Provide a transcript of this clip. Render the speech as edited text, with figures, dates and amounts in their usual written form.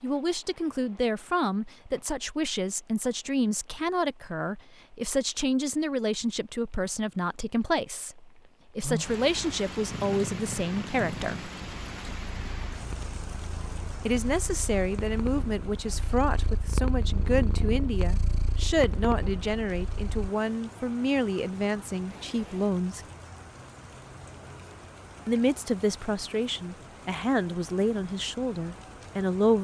You will wish to conclude therefrom that such wishes and such dreams cannot occur if such changes in the relationship to a person have not taken place, if such relationship was always of the same character. It is necessary that a movement which is fraught with so much good to India should not degenerate into one for merely advancing cheap loans. In the midst of this prostration, a hand was laid on his shoulder, and a low